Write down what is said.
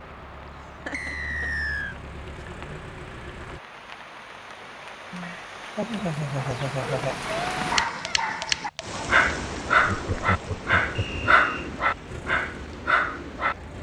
(no speech)